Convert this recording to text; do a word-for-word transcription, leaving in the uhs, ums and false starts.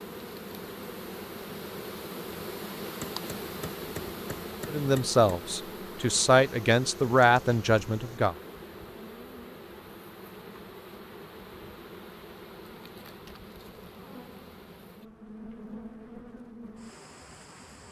themselves to cite against the wrath and judgment of God.